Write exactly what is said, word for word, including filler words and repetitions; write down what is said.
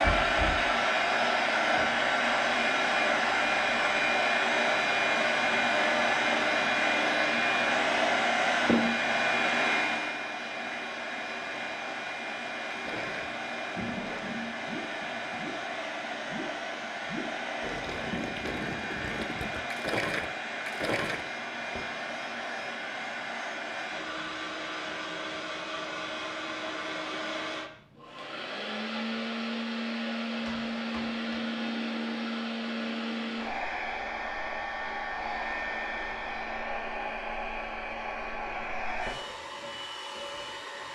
(no speech)